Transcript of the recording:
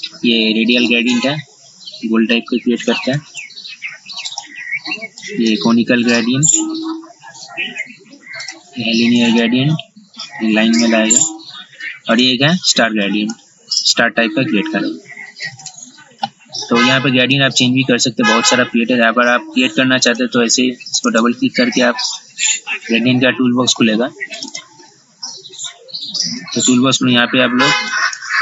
ये radial gradient है, गोल type का क्रिएट करता है। ये कॉनिकल ग्रेडियंट, ये लीनियर ग्रेडियंट, लाइन में लाएगा। और ये क्या है, स्टार ग्रेडियंट, स्टार टाइप का क्रिएट करेगा। तो यहाँ पे ग्रेडियंट आप चेंज भी कर सकते हैं, बहुत सारा क्रिएट है। यहाँ पर आप क्रिएट करना चाहते हैं तो ऐसे इसको डबल क्लिक करके आप ग्रेडियंट का टूल बॉक्स खुलेगा। तो टूल बॉक्स में यहाँ पे आप लोग